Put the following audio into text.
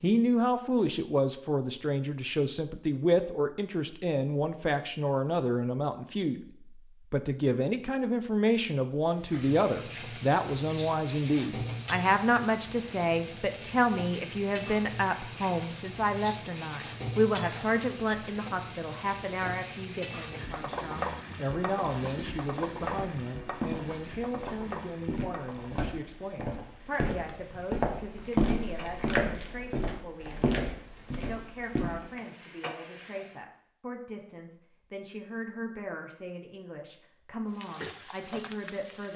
He knew how foolish it was for the stranger to show sympathy with or interest in one faction or another in a mountain feud. But to give any kind of information of one to the other, that was unwise indeed. I have not much to say, but tell me if you have been up home since I left or not. We will have Sergeant Blunt in the hospital half an hour after you get there, Miss Armstrong. Every now and then she would look behind him, and when Hale turned again inquiringly, she explained. Partly, I suppose, because a good many of us have been traced before we entered, and don't care for our friends to be able to trace us. Short distance, then she heard her bearer say in English, "Come along, I take her a bit further."